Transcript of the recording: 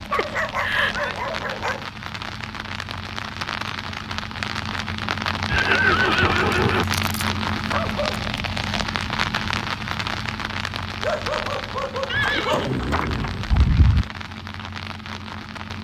(no speech)